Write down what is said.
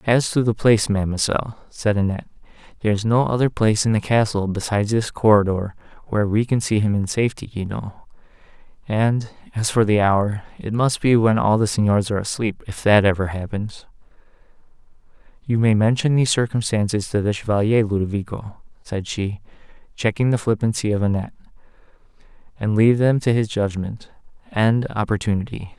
"As to the place, mademoiselle," said Annette, "there is no other place in the castle besides this corridor where we can see him in safety, you know. And as for the hour, it must be when all the signors are asleep, if that ever happens." "You may mention these circumstances to the Chevalier, Ludovico," said she, checking the flippancy of Annette, "and leave them to his judgment and opportunity.